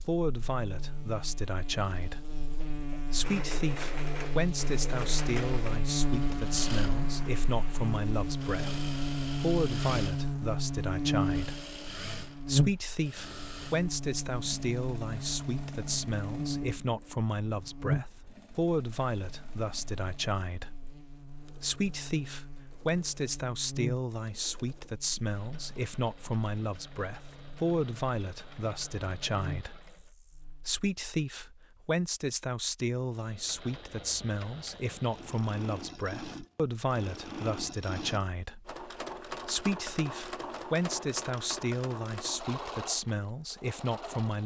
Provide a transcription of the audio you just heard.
Forward violet, thus did I chide. Sweet thief, whence didst thou steal thy sweet that smells, if not from my love's breath? Forward violet, thus did I chide. Sweet thief, whence didst thou steal thy sweet that smells, if not from my love's breath? Forward violet, thus did I chide. Sweet thief, whence didst thou steal thy sweet that smells, if not from my love's breath? Forward violet, thus did I chide. Sweet thief, whence didst thou steal thy sweet that smells, if not from my love's breath? Forward violet, thus did I chide. Sweet thief, whence didst thou steal thy sweet that smells, if not from my